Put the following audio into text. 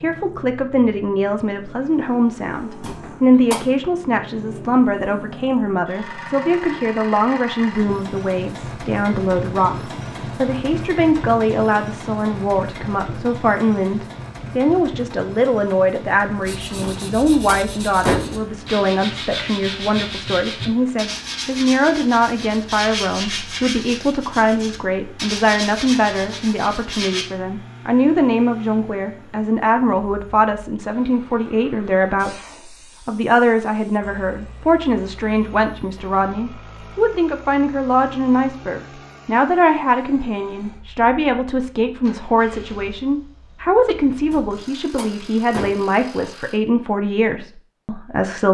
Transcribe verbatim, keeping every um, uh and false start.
Careful click of the knitting needles made a pleasant home sound, and in the occasional snatches of slumber that overcame her mother, Sylvia could hear the long rushing boom of the waves down below the rocks. For the Haysterbank gully allowed the sullen roar to come up so far inland, Daniel was just a little annoyed at the admiration which his own wife and daughter were bestowing on Specksioneer's wonderful stories, and he said, if Nero did not again fire Rome, he would be equal to crimes as great, and desire nothing better than the opportunity for them. I knew the name of Jonquière as an admiral who had fought us in seventeen forty-eight or thereabouts. Of the others I had never heard. Fortune is a strange wench, Mister Rodney. Who would think of finding her lodged in an iceberg? Now that I had a companion, should I be able to escape from this horrid situation? How was it conceivable he should believe he had lain lifeless for eight and forty years? Asked Sylvia.